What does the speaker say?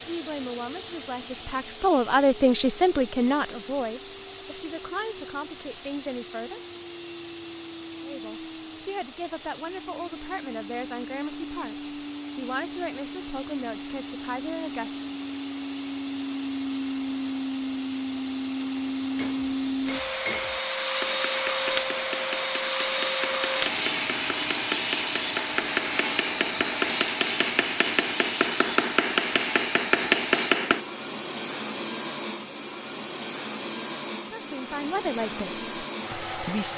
You blame a woman whose life is packed full of other things she simply cannot avoid if she declines to complicate things any further? Mabel, she had to give up that wonderful old apartment of theirs on Gramercy Park. She wanted to write Mrs. Polk a note to catch the Kaiser and Augusta. Weather like this. To be